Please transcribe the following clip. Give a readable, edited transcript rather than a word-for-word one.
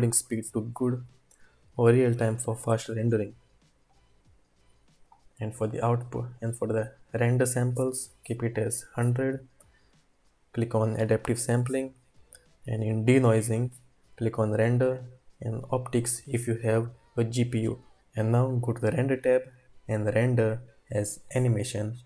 speed to good or real time for fast rendering. And for the output and for the render samples, keep it as 100. Click on adaptive sampling, and in denoising click on render and optics if you have a GPU. And now go to the render tab and render as animation